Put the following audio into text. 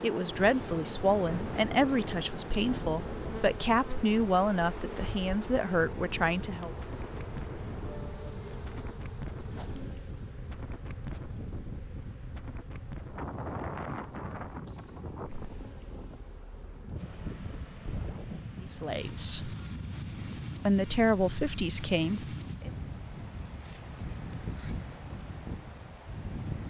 It was dreadfully swollen, and every touch was painful, but Cap knew well enough that the hands that hurt were trying to help. Slaves. When the terrible 50s came,